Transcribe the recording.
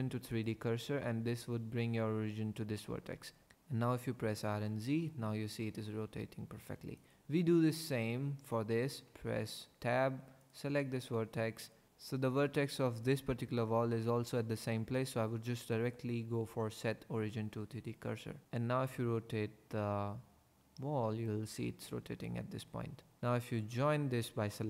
to 3D cursor, and this would bring your origin to this vertex. And now if you press R and Z, now you see it is rotating perfectly. We do the same for this. Press tab, select this vertex. So the vertex of this particular wall is also at the same place, so I would just directly go for set origin to 3D cursor. And now if you rotate the wall, you will see it's rotating at this point. Now if you join this by selecting